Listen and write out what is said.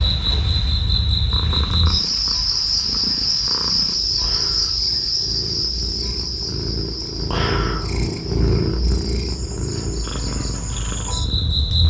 (no speech)